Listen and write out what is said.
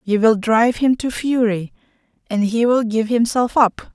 You will drive him to fury, and he will give himself up